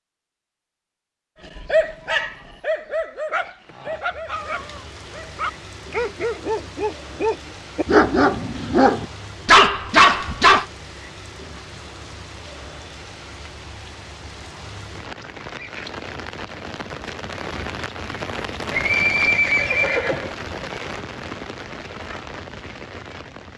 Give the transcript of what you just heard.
(no speech)